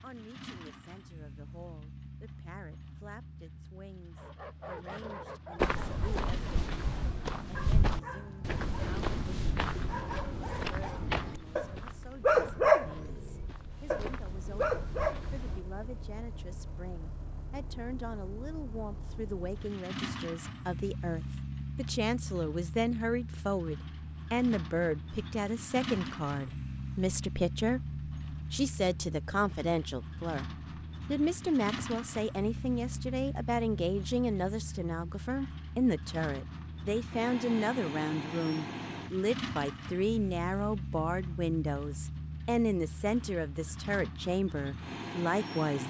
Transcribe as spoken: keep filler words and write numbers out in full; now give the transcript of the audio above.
On reaching the center of the hole, the parrot flapped its wings, arranged in a salute as they and then resumed their proud position. This bird of animals was so just and famous. His window was open, for the beloved janitress Spring had turned on a little warmth through the waking registers of the earth. The Chancellor was then hurried forward, and the bird picked out a second card. "Mister Pitcher," she said to the confidential clerk, "did Mister Maxwell say anything yesterday about engaging another stenographer?" In the turret they found another round room, lit by three narrow barred windows, and in the center of this turret chamber, likewise